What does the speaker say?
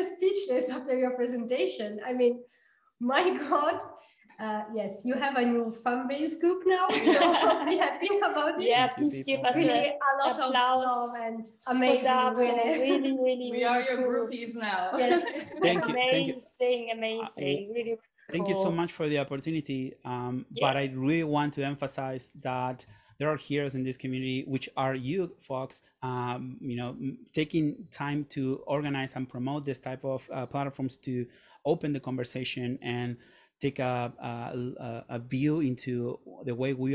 speechless after your presentation. I mean, my God. Yes, you have a new fan base group now, so I'm happy about it. Yeah, please give us really a lot of love and amazing. Really, we are your groupies now. Yes. Thank you. Amazing. Really thank you so much for the opportunity. But I really want to emphasize that there are heroes in this community, which are you folks, you know, taking time to organize and promote this type of platforms to open the conversation and take a view into the way we